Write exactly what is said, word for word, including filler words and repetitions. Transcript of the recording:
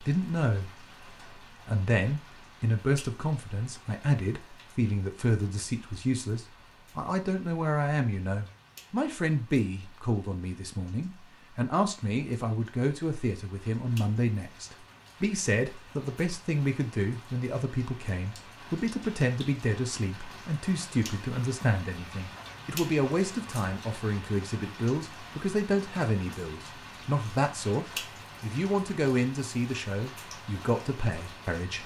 Didn't know. And then, in a burst of confidence, I added, feeling that further deceit was useless, I, I don't know where I am, you know. My friend B called on me this morning and asked me if I would go to a theatre with him on Monday next. B said that the best thing we could do when the other people came would be to pretend to be dead asleep and too stupid to understand anything. It would be a waste of time offering to exhibit bills because they don't have any bills. Not of that sort. If you want to go in to see the show, you've got to pay. Carriage.